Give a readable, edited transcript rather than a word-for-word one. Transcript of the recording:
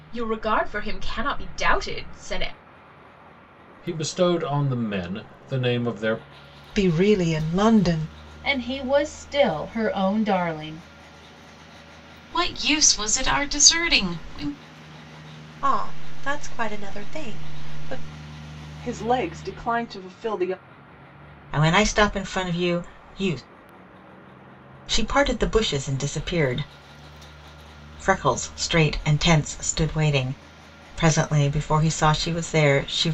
Your regard for him cannot be doubted, said it. He bestowed on the men the name of their be really in London, and he was still her own darling. What use was it our deserting? Ah, that's quite another thing. But his legs declined to fulfill the... And when I stop in front of you, you... She parted the bushes and disappeared. Freckles, straight and tense, stood waiting. Presently, before he saw she was there, she